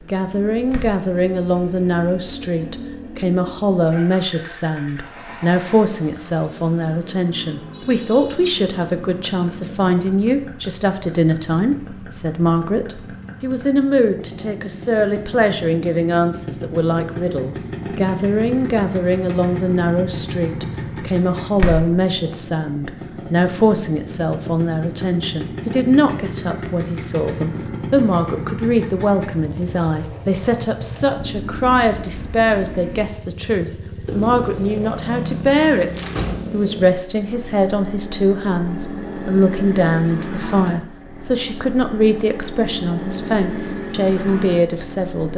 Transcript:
Gathering, gathering along the narrow street came a hollow, measured sound, now forcing itself on their attention. "We thought we should have a good chance of finding you just after dinner time," said Margaret. He was in a mood to take a surly pleasure in giving answers that were like riddles. Gathering, gathering along the narrow street came a hollow, measured sound, now forcing itself on their attention. He did not get up when he saw them, though Margaret could read the welcome in his eye. They set up such a cry of despair as they guessed the truth that Margaret knew not how to bear it. He was resting his head on his 2 hands and looking down into the fire, so she could not read the expression on his face, shaven beard of several